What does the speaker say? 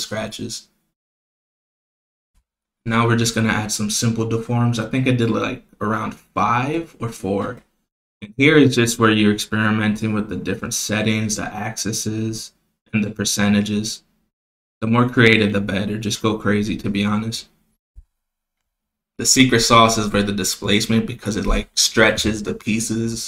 scratches. Now we're just going to add some simple deforms. I think I did like around 5 or 4. And here is just where you're experimenting with the different settings, the axes, and the percentages. The more creative, the better. Just go crazy, to be honest. The secret sauce is where the displacement, because it like stretches the pieces